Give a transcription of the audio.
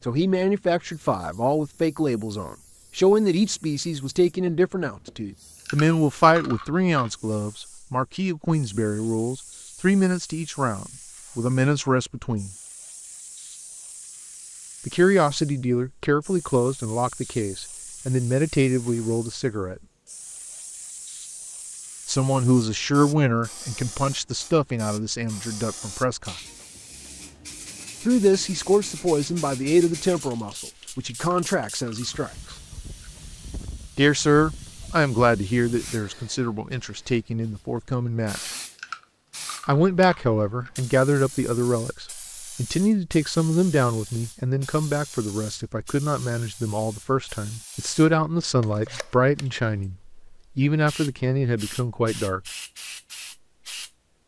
So he manufactured 5, all with fake labels on, showing that each species was taken in different altitudes. The men will fight with 3-ounce gloves, Marquis of Queensberry rules, 3 minutes to each round, with a minute's rest between. The curiosity dealer carefully closed and locked the case, and then meditatively rolled a cigarette. Someone who is a sure winner and can punch the stuffing out of this amateur duck from Prescott. Through this, he squirts the poison by the aid of the temporal muscle, which he contracts as he strikes. Dear sir, I am glad to hear that there is considerable interest taken in the forthcoming match. I went back, however, and gathered up the other relics, intending to take some of them down with me and then come back for the rest if I could not manage them all the first time. It stood out in the sunlight, bright and shining, even after the canyon had become quite dark.